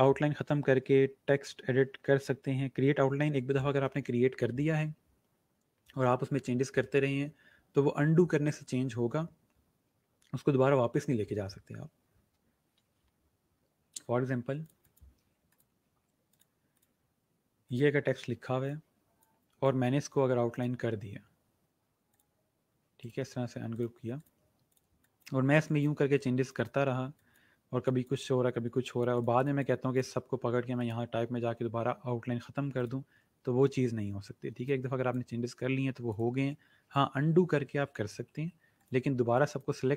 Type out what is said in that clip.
Outline ख़त्म करके text edit कर सकते हैं। क्रिएट आउटलाइन एक दफ़ा अगर आपने क्रिएट कर दिया है और आप उसमें चेंजेस करते रहे हैं तो वो अनडू करने से चेंज होगा, उसको दोबारा वापस नहीं लेके जा सकते आप। फॉर एग्जांपल ये अगर टेक्स्ट लिखा हुआ है और मैंने इसको अगर आउटलाइन कर दिया, ठीक है, इस तरह से अनग्रुप किया और मैं इसमें यूं करके चेंजेस करता रहा और कभी कुछ हो रहा है कभी कुछ हो रहा है और बाद में मैं कहता हूँ कि सबको पकड़ के मैं यहाँ टाइप में जाके दोबारा आउटलाइन ख़त्म कर दूँ, तो वो चीज़ नहीं हो सकती। ठीक है, एक दफ़ा अगर आपने चेंजेस कर लिए हैं तो वो हो गए हैं। हाँ, अनडू करके आप कर सकते हैं, लेकिन दोबारा सबको सिलेक्ट